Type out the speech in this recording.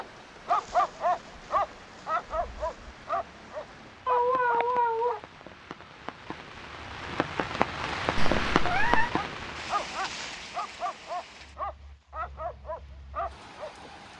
(no speech)